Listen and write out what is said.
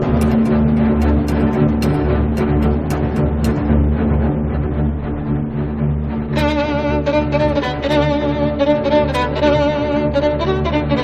(no speech)